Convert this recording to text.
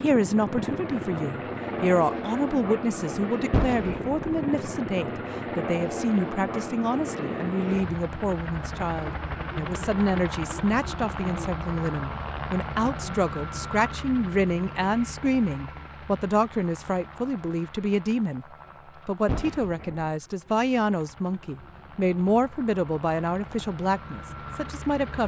Here is an opportunity for you. Here are honorable witnesses who will declare before the magnificent eight that they have seen you practicing honestly and relieving a poor woman's child." There was sudden energy snatched off the encircling linen, when out struggled, scratching, grinning, and screaming, what the doctor in his fright fully believed to be a demon, but what Tito recognized as Vaiano's monkey, made more formidable by an artificial blackness, such as might have come